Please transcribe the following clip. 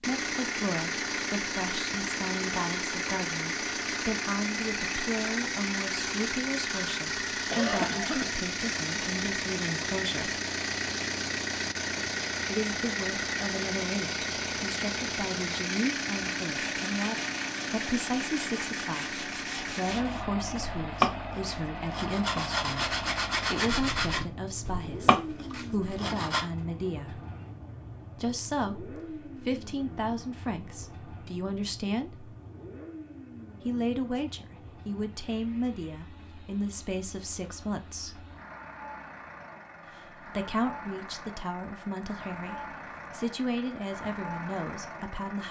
Next was Flora, the fresh and smiling goddess of gardening, then Ivy with a purer or more scrupulous worship, and Betty compared to her in his little enclosure. It is the work of another age, constructed by the genie of earth and water. At precisely 6 o'clock, the clatter of horses' hoofs was heard at the entrance door. It was our captain of Spahis, who had arrived on Medea. "Just so. 15,000 francs. Do you understand?" He laid a wager he would tame Medea in the space of 6 months. The Count reached the Tower of Montelheri, situated, as everyone knows, upon the